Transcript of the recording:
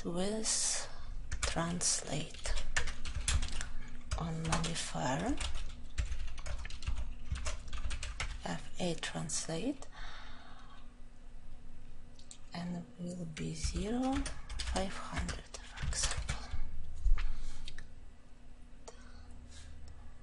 with translate on modifier F8 translate, and it will be 0, 500 for example.